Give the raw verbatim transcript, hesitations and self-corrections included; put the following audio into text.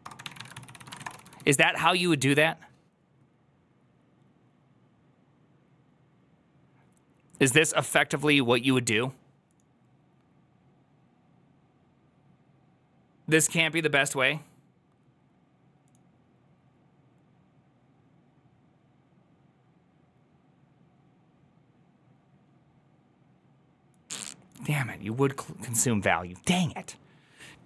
Is that how you would do that? Is this effectively what you would do? This can't be the best way. Damn it, you would consume value. Dang it.